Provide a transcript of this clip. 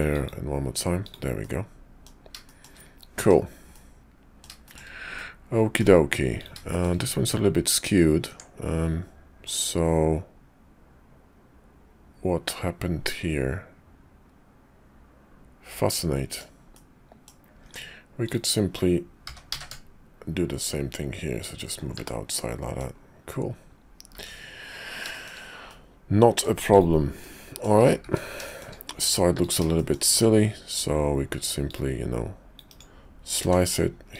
there, and one more time. There we go. Cool. Okie dokie. This one's a little bit skewed. So what happened here? Fascinate. We could simply do the same thing here, so just move it outside like that. Cool. Not a problem. Alright. Side looks a little bit silly, so we could simply, you know, slice it